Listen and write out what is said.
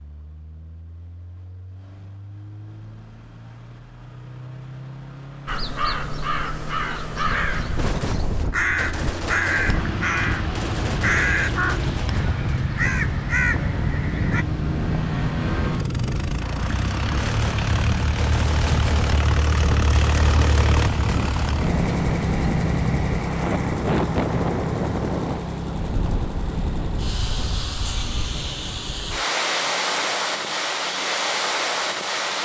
(no speech)